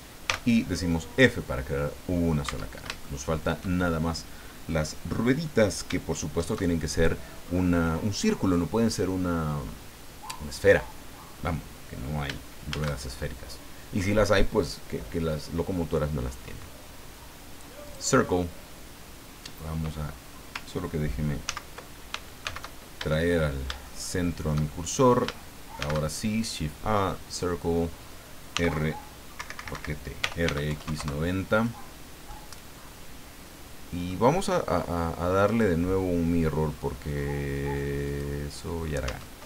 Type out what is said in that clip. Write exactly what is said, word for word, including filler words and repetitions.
y decimos F para crear una sola cara. Nos falta nada más las rueditas, que por supuesto tienen que ser una, un círculo, no pueden ser una, una esfera. Vamos, que no hay ruedas esféricas. Y si las hay, pues que, que las locomotoras no las tienen. Circle. Vamos a... Solo que déjeme traer al centro a mi cursor. Ahora sí, Shift A, Circle, R, porque T, R X noventa. Y vamos a, a, a darle de nuevo un mirror, porque eso ya era gana.